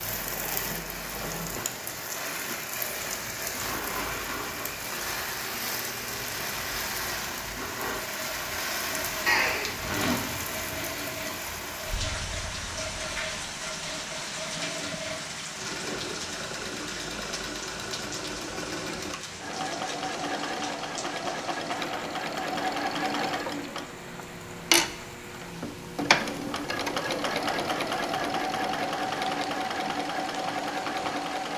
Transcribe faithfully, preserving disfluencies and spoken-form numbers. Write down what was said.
(no speech)